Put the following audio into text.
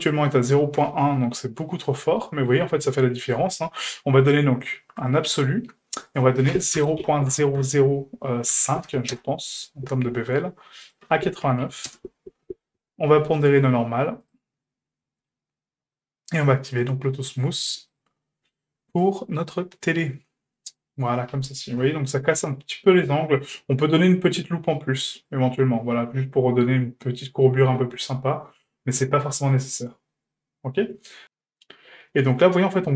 actuellement est à 0.1, donc c'est beaucoup trop fort, mais vous voyez, en fait, ça fait la différence, hein. On va donner donc un absolu, et on va donner 0.005, je pense, en termes de bevel, à 89. On va pondérer le normal, et on va activer donc l'auto-smooth pour notre télé. Voilà, comme ceci. Vous voyez, donc ça casse un petit peu les angles. On peut donner une petite loupe en plus, éventuellement. Voilà, juste pour redonner une petite courbure un peu plus sympa, mais c'est pas forcément nécessaire. Ok? Et donc là, vous voyez, en fait, on